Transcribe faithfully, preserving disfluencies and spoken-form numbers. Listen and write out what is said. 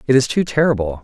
It is too terrible.